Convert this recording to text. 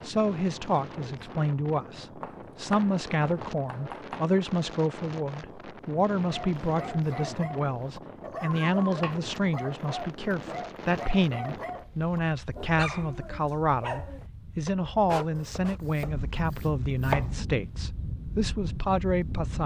So his talk is explained to us. Some must gather corn, others must go for wood, water must be brought from the distant wells, and the animals of the strangers must be cared for. That painting, known as the Chasm of the Colorado, is in a hall in the Senate wing of the Capitol of the United States. This was Padre Passat.